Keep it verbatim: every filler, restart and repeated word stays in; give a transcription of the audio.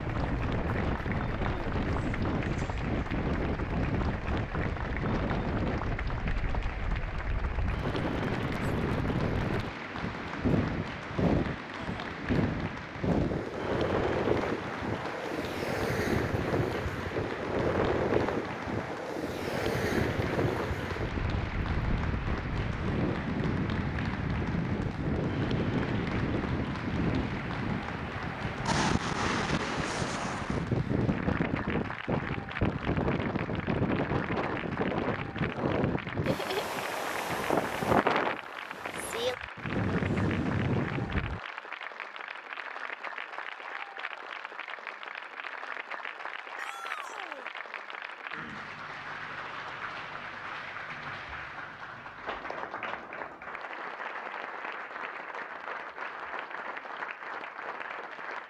(no speech)